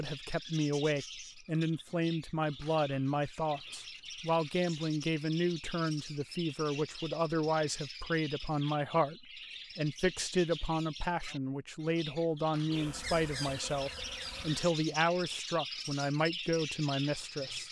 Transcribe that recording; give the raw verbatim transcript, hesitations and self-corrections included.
have kept me awake and inflamed my blood and my thoughts, while gambling gave a new turn to the fever which would otherwise have preyed upon my heart, and fixed it upon a passion which laid hold on me in spite of myself, until the hour struck when I might go to my mistress,